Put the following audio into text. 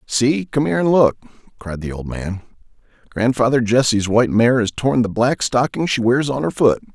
"See, come here and look," cried the old man. "Grandfather Jesse's white mare has torn the black stocking she wears on her foot.